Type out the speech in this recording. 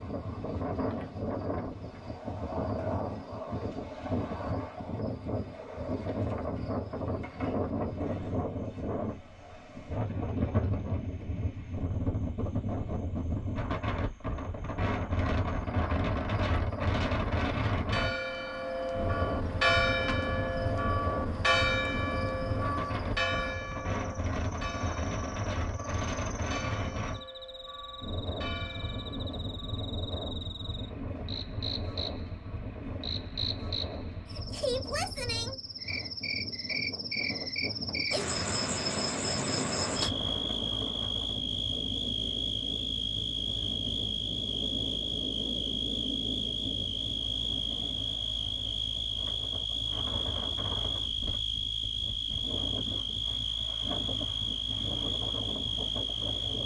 Keep listening.